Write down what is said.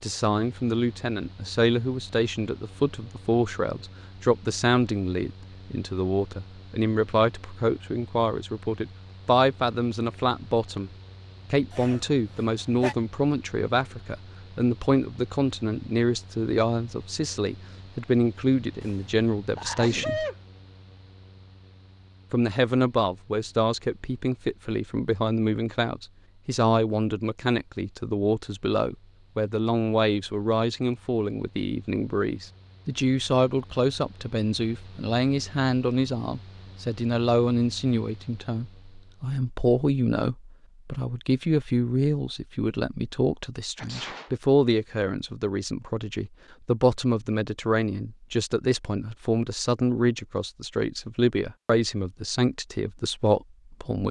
A sign from the lieutenant, a sailor who was stationed at the foot of the foreshrouds, dropped the sounding lead into the water, and in reply to Procope inquiries reported 5 fathoms and a flat bottom. Cape Bon 2, the most northern promontory of Africa, and the point of the continent nearest to the islands of Sicily, had been included in the general devastation. From the heaven above, where stars kept peeping fitfully from behind the moving clouds, his eye wandered mechanically to the waters below, where the long waves were rising and falling with the evening breeze. The Jew sidled close up to Ben Zoof, and laying his hand on his arm, said in a low and insinuating tone, "I am poor, you know, but I would give you a few reals if you would let me talk to this stranger." Before the occurrence of the recent prodigy, the bottom of the Mediterranean, just at this point, had formed a sudden ridge across the Straits of Libya, to raise him of the sanctity of the spot upon which